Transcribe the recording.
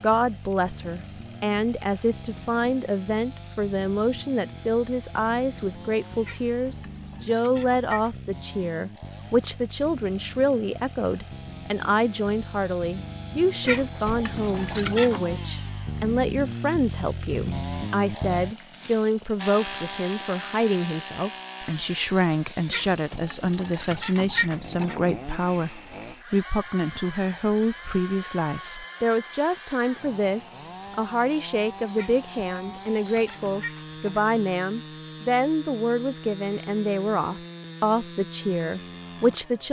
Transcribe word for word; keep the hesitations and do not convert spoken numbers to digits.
God bless her. And, as if to find a vent for the emotion that filled his eyes with grateful tears, Joe led off the cheer, which the children shrilly echoed, and I joined heartily. "You should have gone home to Woolwich and let your friends help you," I said, feeling provoked with him for hiding himself. And she shrank and shuddered as under the fascination of some great power, repugnant to her whole previous life. There was just time for this, a hearty shake of the big hand and a grateful "Goodbye, ma'am." Then the word was given and they were off. Off the cheer, which the children